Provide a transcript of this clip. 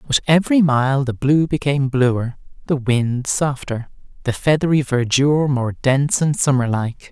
With every mile the blue became bluer, the wind softer, the feathery verdure more dense and summer-like.